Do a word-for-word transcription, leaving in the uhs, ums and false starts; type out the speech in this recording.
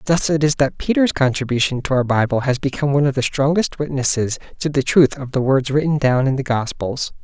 Thus it is that Peter's contribution to our Bible has become one of the strongest witnesses to the truth of the words written down in the Gospels.